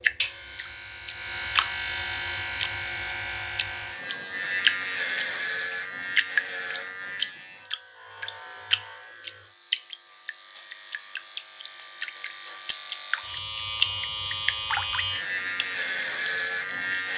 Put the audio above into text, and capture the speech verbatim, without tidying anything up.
(no speech)